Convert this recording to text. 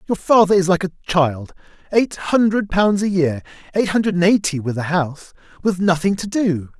Your father is like a child. £800 a year, 880 with a house, with nothing to do.